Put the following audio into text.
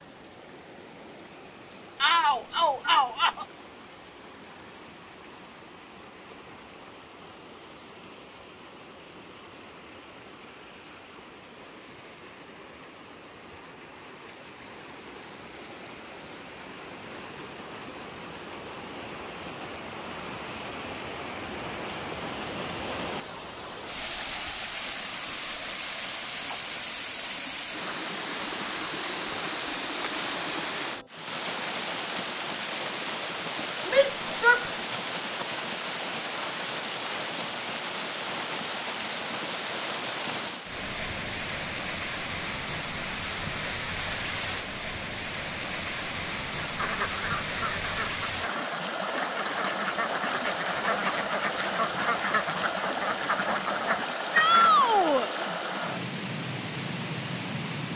Ow! Ow! Ow! Ow!